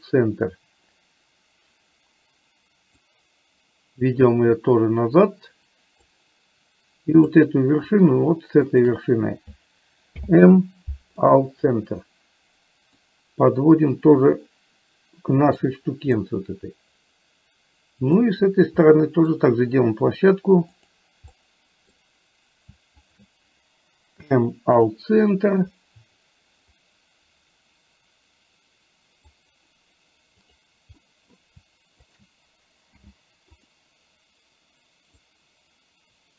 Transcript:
центр. Ведем ее тоже назад. И вот эту вершину, вот с этой вершиной М, Alt Center. Подводим тоже к нашей штукенции вот этой. Ну и с этой стороны тоже так же делаем площадку. M Alt Center.